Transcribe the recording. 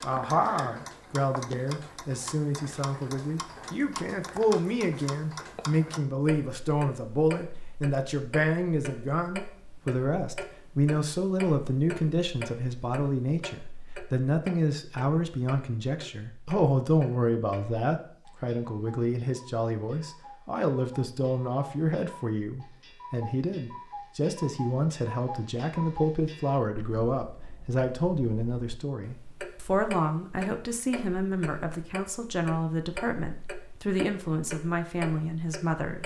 Aha! growled the bear as soon as he saw Uncle Wiggily. You can't fool me again, making believe a stone is a bullet and that your bang is a gun. For the rest, we know so little of the new conditions of his bodily nature that nothing is ours beyond conjecture. Oh, don't worry about that, cried Uncle Wiggily in his jolly voice. I'll lift the stone off your head for you. And he did, just as he once had helped a Jack-in-the-Pulpit flower to grow up, as I have told you in another story. Before long, I hope to see him a member of the Council General of the Department, through the influence of my family and his mother,